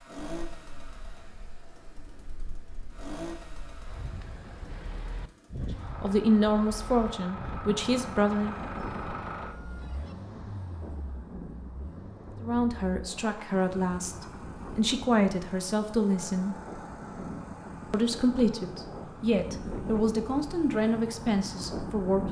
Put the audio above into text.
Of the enormous fortune which his brother around her struck her at last, and she quieted herself to listen. Orders completed, yet there was the constant drain of expenses for work